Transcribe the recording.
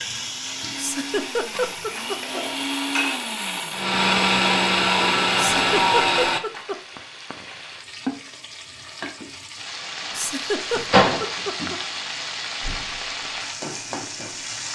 (no speech)